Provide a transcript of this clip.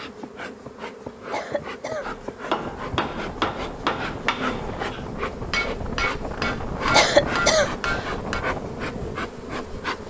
(no speech)